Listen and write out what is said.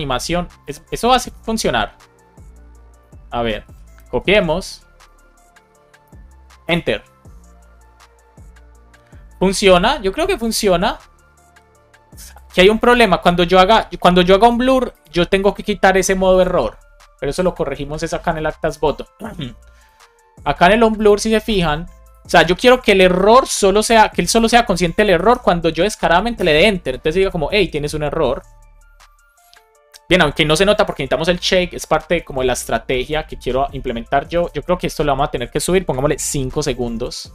animación. Eso va a funcionar. A ver, copiemos. Enter. ¿Funciona? Yo creo que funciona. Que hay un problema. Cuando yo haga un blur, yo tengo que quitar ese modo error. Pero eso lo corregimos es acá en el Actast Button. Acá en el OnBlur, si se fijan. O sea, yo quiero que el error solo sea, que él solo sea consciente del error cuando yo descaradamente le dé Enter. Entonces diga como, hey, tienes un error. Bien, aunque no se nota porque necesitamos el shake. Es parte como de la estrategia que quiero implementar yo. Yo creo que esto lo vamos a tener que subir. Pongámosle 5 segundos.